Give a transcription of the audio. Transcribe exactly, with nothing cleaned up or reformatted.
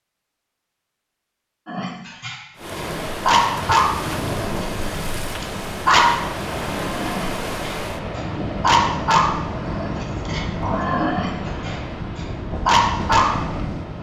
(no speech)